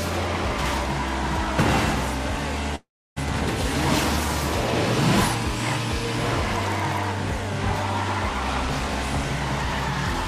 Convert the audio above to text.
(no speech)